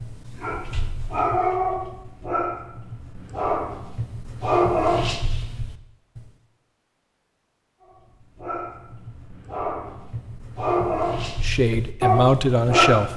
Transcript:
Shade and mounted on a shelf.